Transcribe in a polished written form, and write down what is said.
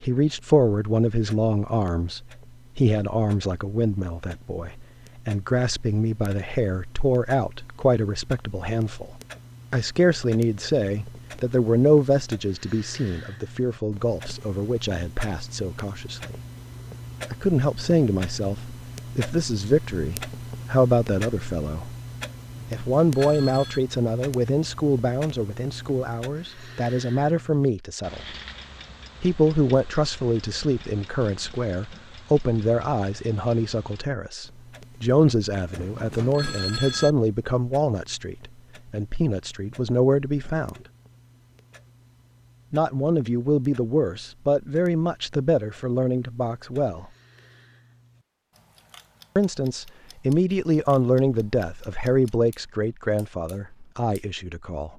He reached forward one of his long arms — he had arms like a windmill, that boy — and grasping me by the hair, tore out quite a respectable handful. I scarcely need say that there were no vestiges to be seen of the fearful gulfs over which I had passed so cautiously. I couldn't help saying to myself, if this is victory, how about that other fellow? If one boy maltreats another within school bounds or within school hours, that is a matter for me to settle. People who went trustfully to sleep in Currant Square opened their eyes in Honeysuckle Terrace. Jones's Avenue at the north end had suddenly become Walnut Street, and Peanut Street was nowhere to be found. Not one of you will be the worse, but very much the better for learning to box well. For instance, immediately on learning the death of Harry Blake's great-grandfather, I issued a call.